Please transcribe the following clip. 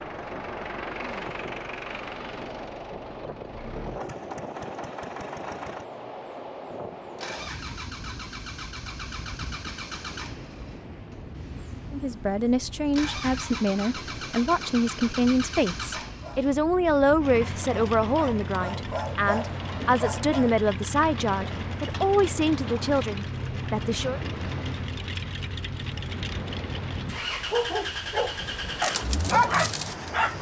His bread in a strange, absent manner, and watching his companion's face. It was only a low roof set over a hole in the ground, and, as it stood in the middle of the side yard, it always seemed to the children that the short...